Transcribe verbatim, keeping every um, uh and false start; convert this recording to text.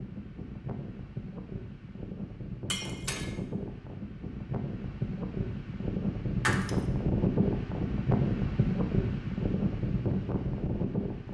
(no speech)